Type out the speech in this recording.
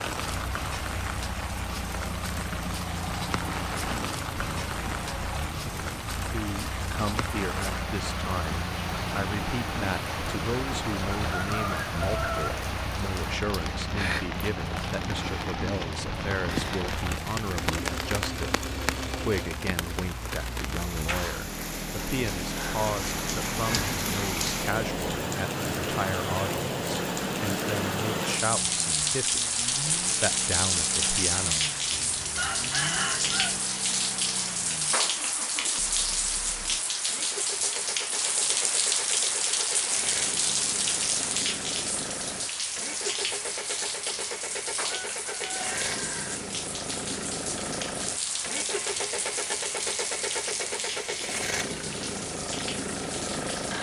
Come here at this time. I repeat that, to those who know the name of Multiple, no assurance need be given that Mr. Liddell's affairs will be honorably adjusted. Quigg again winked at the young lawyer. The pianist paused to thumb his nose casually at the entire audience, and then made shouts and hisses, sat down at the piano.